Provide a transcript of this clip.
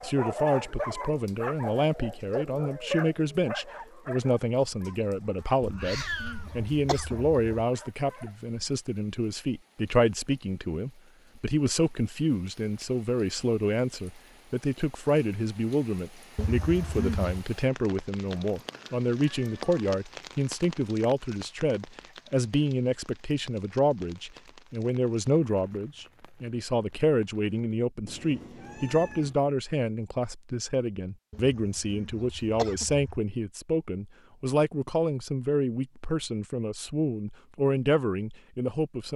Sieur Defarge put this provender and the lamp he carried on the shoemaker's bench. There was nothing else in the garret but a pallet bed, and he and Mr. Lorry roused the captive and assisted him to his feet. They tried speaking to him, but he was so confused and so very slow to answer that they took fright at his bewilderment, and agreed for the time to tamper with him no more. On their reaching the courtyard, he instinctively altered his tread, as being in expectation of a drawbridge, and when there was no drawbridge, and he saw the carriage waiting in the open street, he dropped his daughter's hand and clasped his head again. Vagrancy into which he always sank when he had spoken was like recalling some very weak person from a swoon, or endeavoring, in the hope of some